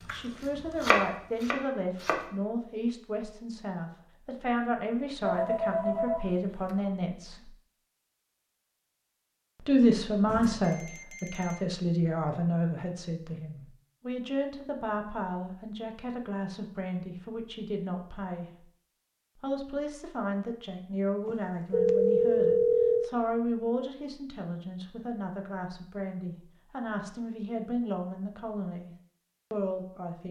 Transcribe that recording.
She flew to the right, then to the left, north, east, west and south, but found on every side the company prepared upon their nets. "Do this for my sake," the Countess Lydia Ivanova had said to him. We adjourned to the bar parlour, and Jack had a glass of brandy, for which he did not pay. I was pleased to find that Jack knew a good argument when he heard it, so I rewarded his intelligence with another glass of brandy, and asked him if he had been long in the colony. "Well, I think